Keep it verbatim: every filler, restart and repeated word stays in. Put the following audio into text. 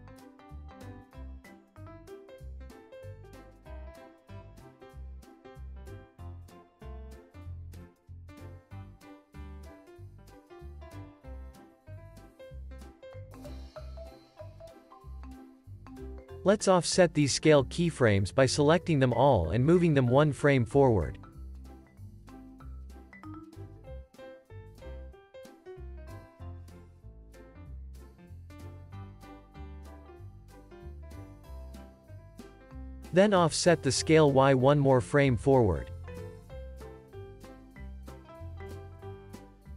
Let's offset these scale keyframes by selecting them all and moving them one frame forward. Then offset the scale Y one more frame forward.